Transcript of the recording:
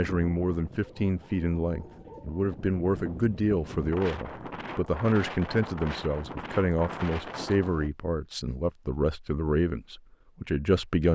measuring more than 15 feet in length. It would have been worth a good deal for the oil, but the hunters contented themselves with cutting off the most savory parts and left the rest to the ravens, which had just begun